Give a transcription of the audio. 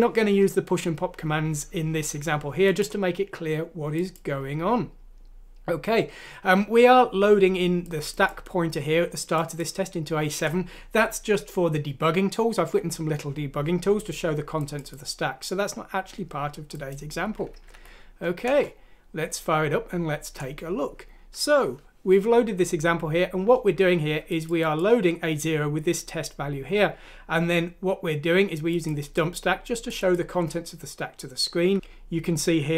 Not going to use the push and pop commands in this example here, just to make it clear what is going on. Okay, we are loading in the stack pointer here at the start of this test into A7. That's just for the debugging tools. I've written some little debugging tools to show the contents of the stack, so that's not actually part of today's example. Okay, let's fire it up and let's take a look. So we've loaded this example here, and what we're doing here is we are loading A0 with this test value here, and then what we're doing is we're using this dump stack just to show the contents of the stack to the screen. You can see here